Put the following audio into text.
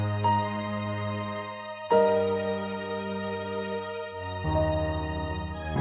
(no speech)